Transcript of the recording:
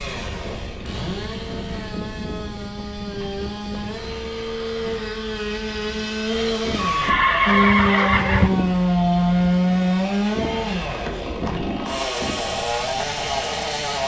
(no speech)